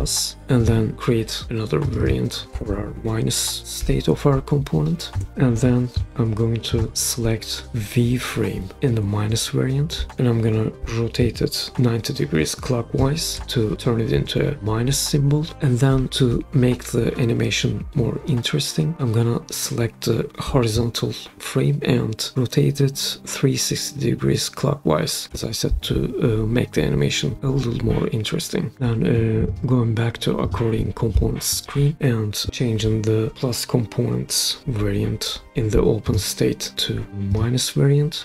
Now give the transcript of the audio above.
plus, and then create another variant for our minus state of our component. And then I'm going to select V-frame in the minus variant, and I'm gonna rotate it 90 degrees clockwise to turn it into a minus symbol. And then to make the animation more interesting, I'm gonna select the horizontal frame and rotate it 360 degrees clockwise, as I said, to make the animation a little more interesting. Then going back to accordion components screen and changing the plus components variant in the open state to minus variant.